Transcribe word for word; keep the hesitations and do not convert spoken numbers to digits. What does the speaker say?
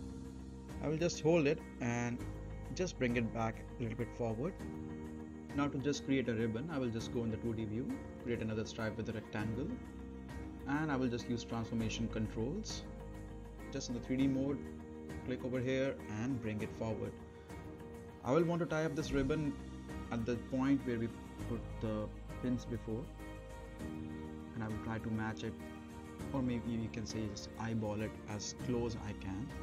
I will just hold it and just bring it back a little bit forward. Now to just create a ribbon, I will just go in the two D view, create another stripe with a rectangle, and I will just use transformation controls. Just in the three D mode, click over here and bring it forward. I will want to tie up this ribbon at the point where we put the pins before, and I will try to match it, or maybe you can say just eyeball it as close I can.